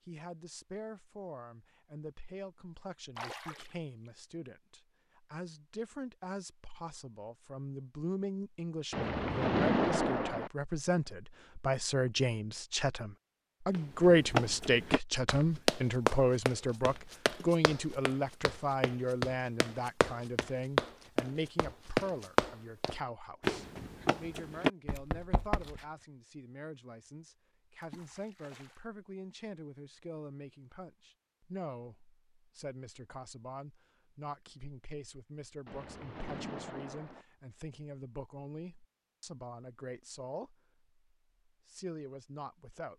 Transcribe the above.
He had the spare form and the pale complexion which became a student. As different as possible from the blooming Englishman of the red whiskered type represented by Sir James Chetham. "A great mistake, Chetham," interposed Mr. Brooke, "going into electrifying your land and that kind of thing, and making a parlor of your cow-house." Major Martingale never thought about asking to see the marriage license. Captain Cinqbars was perfectly enchanted with her skill in making punch. "No," said Mr. Casaubon, not keeping pace with Mr. Brooke's impetuous reason, and thinking of the book only. Casaubon, a great soul? Celia was not without